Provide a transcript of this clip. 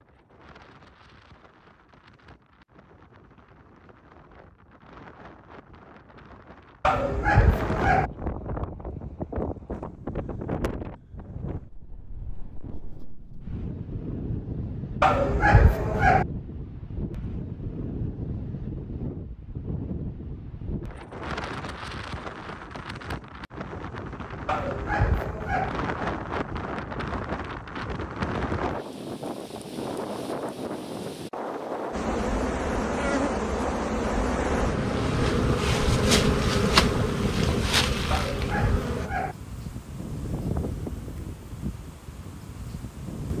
(no speech)